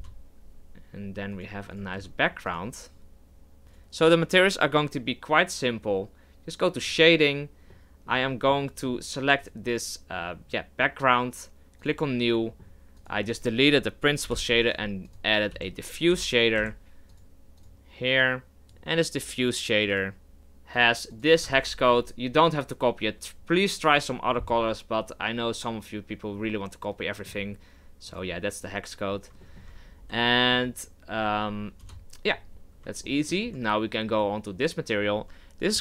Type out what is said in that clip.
And then we have a nice background. So the materials are going to be quite simple. Just go to shading. I am going to select this background. Click on new. I just deleted the principled shader and added a diffuse shader here. And this diffuse shader has this hex code. You don't have to copy it. Please try some other colors, but I know some of you people really want to copy everything. So yeah, that's the hex code. And yeah, that's easy. Now we can go on to this material. This is